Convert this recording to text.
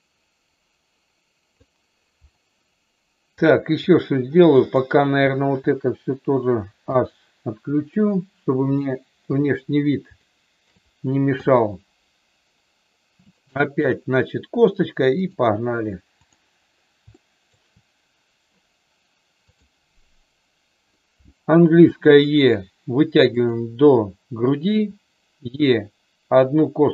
Так, еще что сделаю, пока, наверное, вот это все тоже отключу, чтобы мне внешний вид не мешал. Опять, значит, косточка и погнали. Английское Е вытягиваем до груди. Е одну косточку